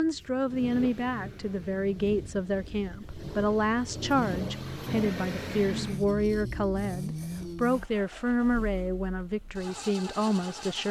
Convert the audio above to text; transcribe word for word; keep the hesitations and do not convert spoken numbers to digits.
drove the enemy back to the very gates of their camp, but a last charge, headed by the fierce warrior Khaled, broke their firm array when a victory seemed almost assured.